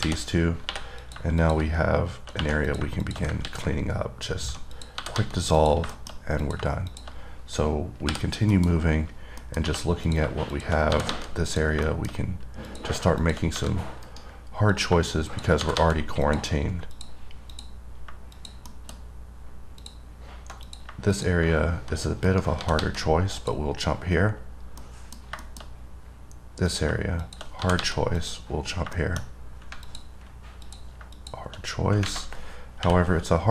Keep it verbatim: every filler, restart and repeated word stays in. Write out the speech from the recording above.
these two. And now we have an area we can begin cleaning up. Just quick dissolve and we're done. So we continue moving and just looking at what we have. This area we can just start making some hard choices because we're already quarantined. This area is a bit of a harder choice, but we'll jump here. This area, hard choice, we'll jump here. Hard choice. However, it's a hard